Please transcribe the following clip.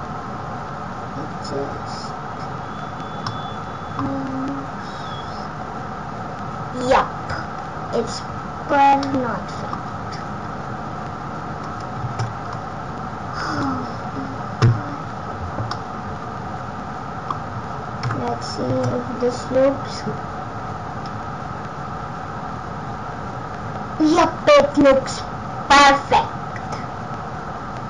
Yup, it's but not found. Let's see if this looks. Yup, it looks perfect.